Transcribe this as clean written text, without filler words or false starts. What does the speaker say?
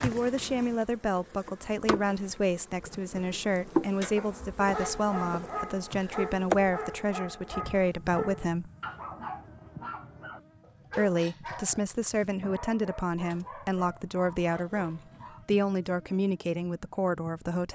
He wore the chamois leather belt buckled tightly around his waist next to his inner shirt, and was able to defy the swell mob, but those gentry had been aware of the treasures which he carried about with him. Early dismissed the servant who attended upon him, and locked the door of the outer room, the only door communicating with the corridor of the hotel.